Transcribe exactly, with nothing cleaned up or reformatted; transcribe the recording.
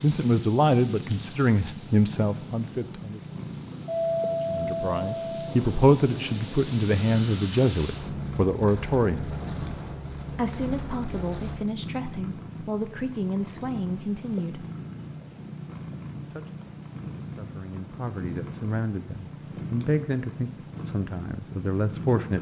Vincent was delighted, but considering himself unfit to undertake such an enterprise, he proposed that it should be put into the hands of the Jesuits for the Oratorium. As soon as possible they finished dressing, while the creaking and swaying continued. He touched the suffering and poverty that surrounded them, and begged them to think sometimes of their less fortunate